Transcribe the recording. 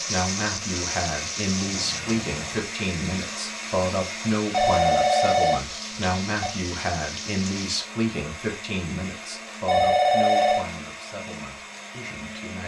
Now Matthew had, in these fleeting 15 minutes, thought up no plan of settlement. Now Matthew had, in these fleeting 15 minutes, thought up no plan of settlement.